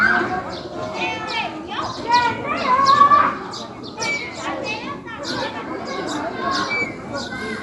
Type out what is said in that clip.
(no speech)